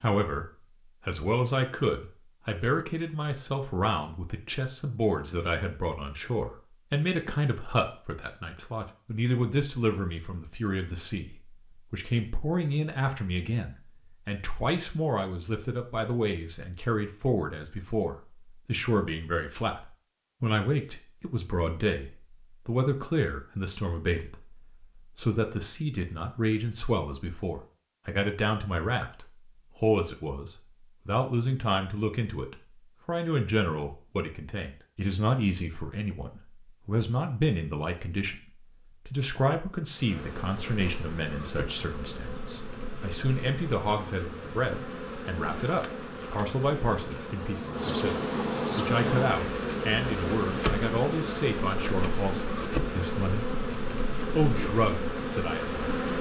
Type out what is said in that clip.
However, as well as I could, I barricaded myself round with the chests of boards that I had brought on shore, and made a kind of hut for that night's lodging. But neither would this deliver me from the fury of the sea, which came pouring in after me again, and twice more I was lifted up by the waves and carried forward as before, the shore being very flat. When I waked it was broad day, the weather clear, and the storm abated, so that the sea did not rage and swell as before. I got it down to my raft, whole as it was, without losing time to look into it, for I knew in general what it contained. It is not easy for any one, who has not been in the like condition, to describe or conceive the consternation of men in such circumstances. I soon emptied the hogshead of the bread, and wrapped it up, parcel by parcel, in pieces of the silk, which I cut out, and, in a word, I got all this safe on shore also. This money? Oh, drug, said I.